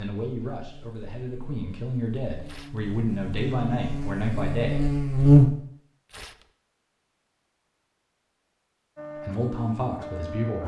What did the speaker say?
And away you rushed over the head of the queen, killing your dead, where you wouldn't know day by night or night by day. And old Tom Fox with his bugle